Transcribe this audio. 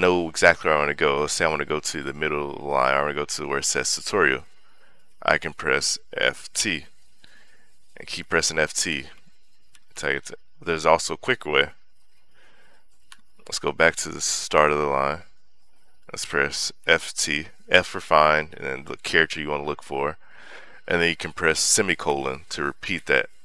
know exactly where I want to go. Say I want to go to the middle line. I want to go to where it says tutorial. I can press FT and keep pressing FT until I get to. There's also a quicker way. Let's go back to the start of the line. Let's press FT, F for find, and then the character you want to look for, and then you can press semicolon to repeat that.